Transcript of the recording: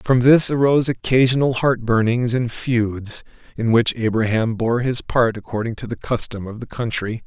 From this arose occasional heart-burnings and feuds, in which Abraham bore his part according to the custom of the country.